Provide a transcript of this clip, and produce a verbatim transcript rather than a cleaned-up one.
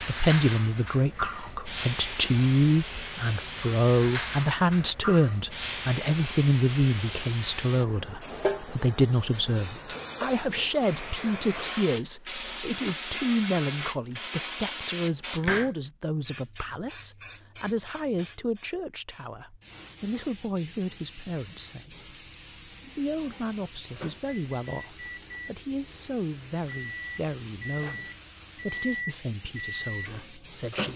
The pendulum of the great clock went to and fro, and the hands turned, and everything in the room became still older, but they did not observe it. I have shed Peter tears. It is too melancholy. The steps are as broad as those of a palace, and as high as to a church tower. The little boy heard his parents say, "The old man opposite is very well off, but he is so very, very lonely." "But it is the same Peter, soldier," said she.